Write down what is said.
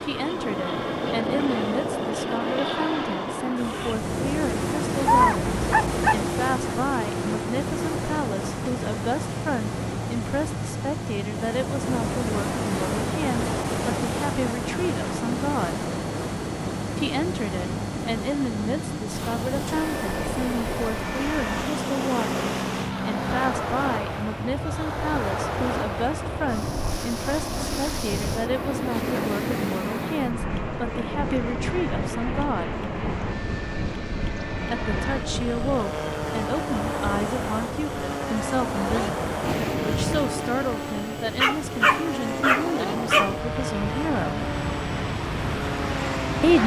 She entered it, and in their midst discovered a fountain sending forth clear and crystal waters, and fast by a magnificent palace whose august front impressed the spectator that it was not the work of mortal hands, but the happy retreat of some god. She entered it, and in the midst discovered a fountain sending forth clear and crystal waters, and fast by a magnificent palace whose august front impressed the spectator that it was not the work of mortal hands, but the happy retreat of some god. At the touch she awoke, and opened her eyes upon Cupid, himself invisible, which so startled him that in his confusion he wounded himself with his own arrow.